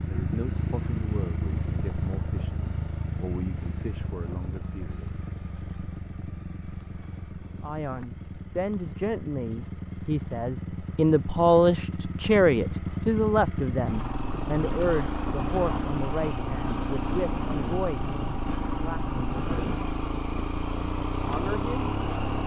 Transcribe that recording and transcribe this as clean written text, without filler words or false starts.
There's no spot in the world where you can get more fish or where you can fish for a longer period. Ion, bend gently, he says, in the polished chariot to the left of them, and urge the horse on the right hand with whip and voice. Honor him?